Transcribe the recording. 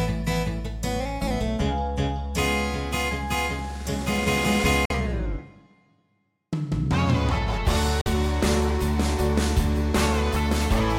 (no speech)